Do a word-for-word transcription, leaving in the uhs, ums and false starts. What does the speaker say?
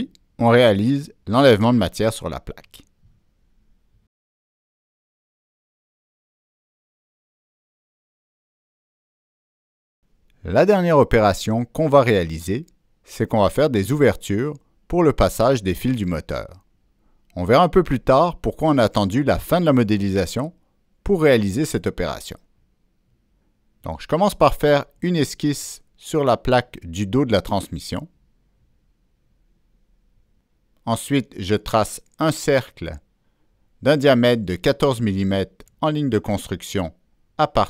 on réalise l'enlèvement de matière sur la plaque. La dernière opération qu'on va réaliser, c'est qu'on va faire des ouvertures pour le passage des fils du moteur. On verra un peu plus tard pourquoi on a attendu la fin de la modélisation pour réaliser cette opération. Donc, je commence par faire une esquisse sur la plaque du dos de la transmission. Ensuite, je trace un cercle d'un diamètre de quatorze millimètres en ligne de construction à partir